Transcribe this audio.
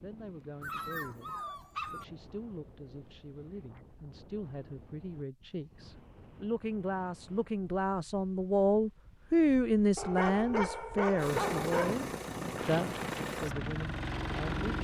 Then they were going to bury her, but she still looked as if she were living, and still had her pretty red cheeks. Looking glass on the wall, who in this land is fairest of all? That, said the woman,